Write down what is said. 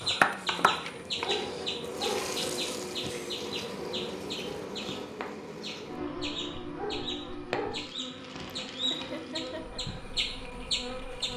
(no speech)